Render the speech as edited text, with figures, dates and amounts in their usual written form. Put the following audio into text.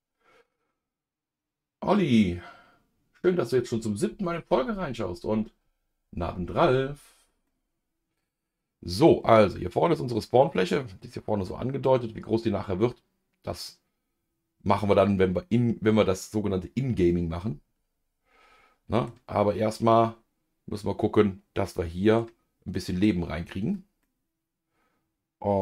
Olli, schön, dass du jetzt schon zum 7. Mal in Folge reinschaust und Abend Ralf. So, also hier vorne ist unsere Spawnfläche. Die ist hier vorne so angedeutet. Wie groß die nachher wird, das machen wir dann, wenn wir das sogenannte In-Gaming machen. Na, aber erstmal müssen wir gucken, dass wir hier ein bisschen Leben reinkriegen.